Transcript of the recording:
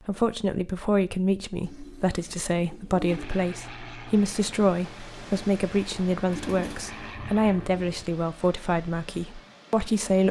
Unfortunately, before he can reach me, that is to say, the body of the place, he must make a breach in the advanced works, and I am devilishly well fortified, Marquis. What you say